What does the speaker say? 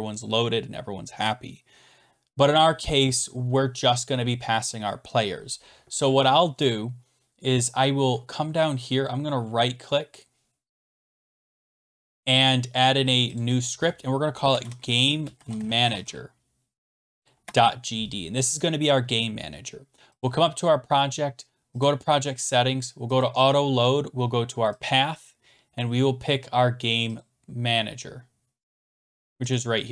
everyone's loaded and everyone's happy. But in our case, we're just going to be passing our players. So what I'll do is I will come down here. I'm going to right click and add in a new script, and we're going to call it game manager.gd. And this is going to be our game manager. We'll come up to our project. We'll go to project settings. We'll go to auto load. We'll go to our path, and we will pick our game manager, which is right here.